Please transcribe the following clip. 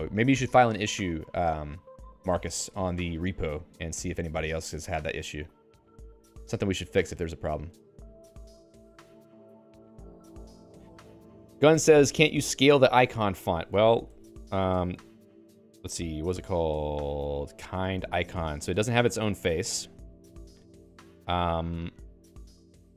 Maybe you should file an issue, Marcus, on the repo and see if anybody else has had that issue. Something we should fix if there's a problem. Gun says, can't you scale the icon font? Well, let's see, what's it called? Kind icon. So it doesn't have its own face.